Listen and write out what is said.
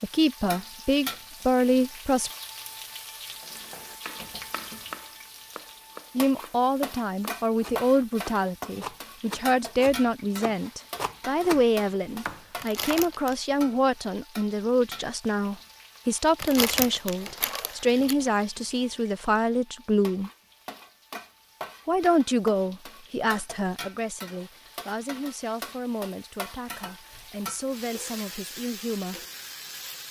A keeper, big, burly, prosperous. Him all the time, or with the old brutality, which Herd dared not resent. By the way, Evelyn, I came across young Wharton on the road just now. He stopped on the threshold, straining his eyes to see through the firelit gloom. "Why don't you go?" he asked her aggressively, rousing himself for a moment to attack her and so vent some of his ill humor.